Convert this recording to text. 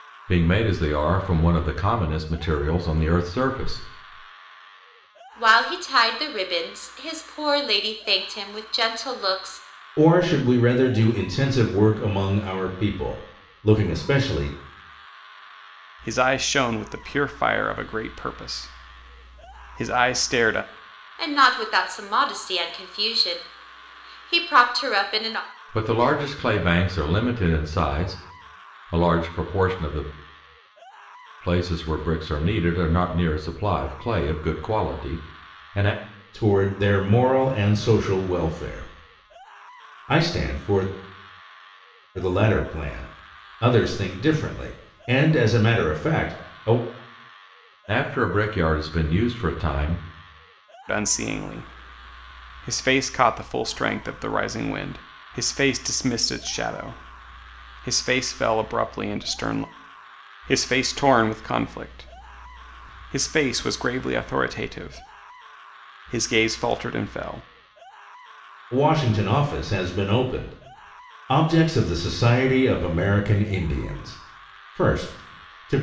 being made as they are from one of the commonest materials on the earth's surface. While he tied the ribbons, his poor lady thanked him with gentle looks. Or should we rather do intensive work among our people, looking especially? His eyes shone with the pure fire of a great purpose. His eyes stared up, and not without some modesty and confusion. He propped her up in an... But the largest clay banks are limited in size. A large proportion of the places where bricks are needed are not near a supply of clay of good quality, and toward their moral and social welfare. I stand for the latter plan. Others think differently, and as a matter of fact, after a brickyard has been used for a time, unseeingly, his face caught the full strength of the rising wind. His face dismissed its shadow. His face fell abruptly into stern light. His face torn with conflict. His face was gravely authoritative. His gaze faltered and fell. The Washington office has been opened. Objects of the Society of American Indians. First,